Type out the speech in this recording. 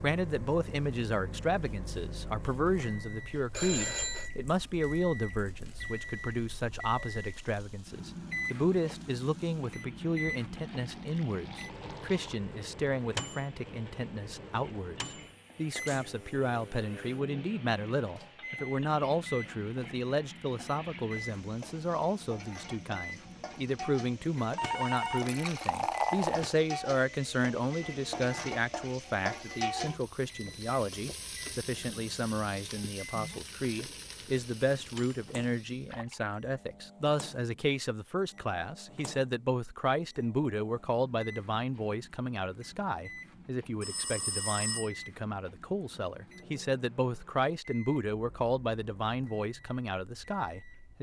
Granted that both images are extravagances, are perversions of the pure creed, it must be a real divergence which could produce such opposite extravagances. The Buddhist is looking with a peculiar intentness inwards. Christian is staring with a frantic intentness outwards. These scraps of puerile pedantry would indeed matter little, if it were not also true that the alleged philosophical resemblances are also of these two kinds, either proving too much or not proving anything. These essays are concerned only to discuss the actual fact that the central Christian theology, sufficiently summarized in the Apostles' Creed, is the best root of energy and sound ethics. Thus, as a case of the first class, he said that both Christ and Buddha were called by the divine voice coming out of the sky, as if you would expect a divine voice to come out of the coal cellar. He said that both Christ and Buddha were called by the divine voice coming out of the sky,